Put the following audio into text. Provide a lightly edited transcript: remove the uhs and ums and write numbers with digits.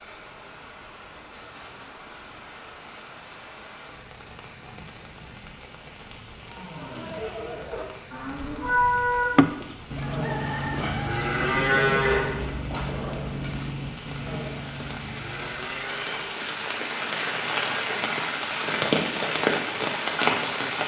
(no speech)